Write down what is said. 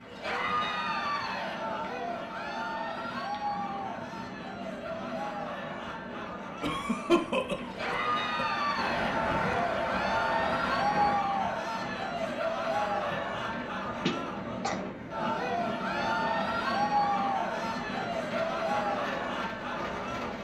(no speech)